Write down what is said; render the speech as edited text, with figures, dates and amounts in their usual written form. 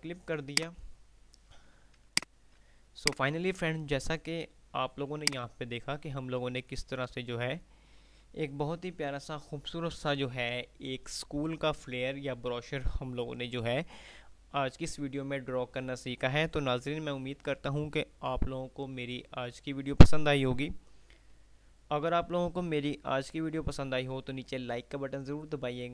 Click कर दिया। So finally friend, जैसा कि आप लोगों ने यहाँ पे देखा कि हम लोगों ने किस तरह से जो है एक बहुत ही प्यारा सा खूबसूरत सा जो है एक स्कूल का फ्लेयर या ब्रोशर हम लोगों ने जो है आज की इस वीडियो में ड्रॉ करना सीखा है। तो नाज़रीन, मैं उम्मीद करता हूँ कि आप लोगों को मेरी आज की वीडियो पसंद आई होगी। अगर आप लोगों को मेरी आज की वीडियो पसंद आई हो तो नीचे लाइक का बटन ज़रूर दबाइएगा।